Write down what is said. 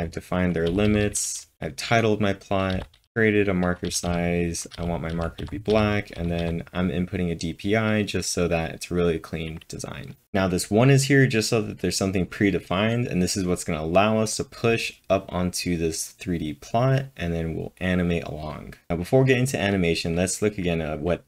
I've defined their limits. I've titled my plot, created a marker size. I want my marker to be black, and then I'm inputting a DPI just so that it's really a clean design. Now this 1 is here just so that there's something predefined, and this is what's going to allow us to push up onto this 3D plot, and then we'll animate along. Now before getting to animation, let's look again at what